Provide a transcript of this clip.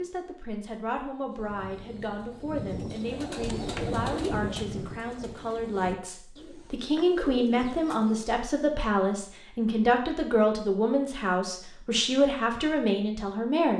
that the prince had brought home a bride had gone before them, and they were greeted with flowery arches and crowns of colored lights. The king and queen met them on the steps of the palace and conducted the girl to the woman's house, where she would have to remain until her marriage.